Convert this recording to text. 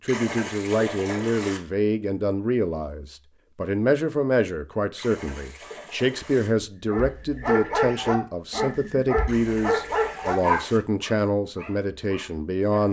attributed to writing merely vague and unrealized. But in Measure for Measure, quite certainly, Shakespeare has directed the attention of sympathetic readers along certain channels of meditation beyond